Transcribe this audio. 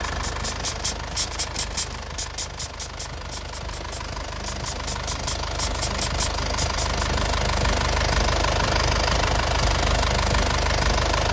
(no speech)